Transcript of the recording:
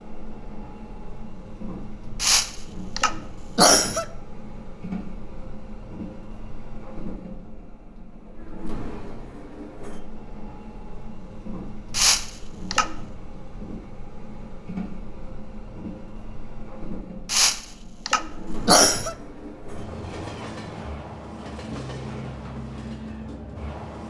(no speech)